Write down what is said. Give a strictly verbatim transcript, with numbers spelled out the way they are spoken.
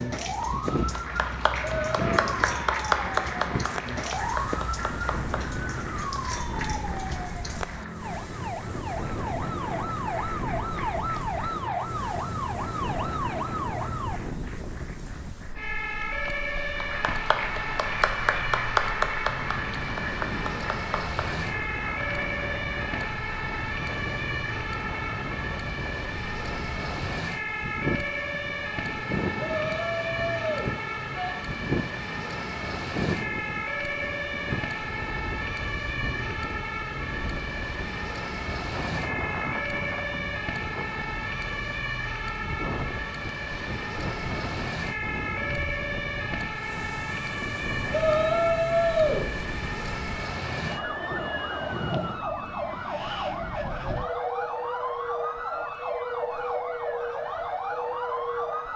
(no speech)